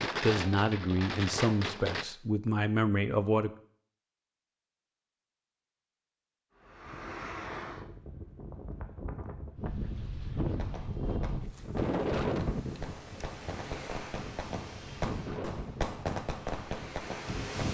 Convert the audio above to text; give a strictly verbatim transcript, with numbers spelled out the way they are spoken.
does not agree in some respects with my memory of what a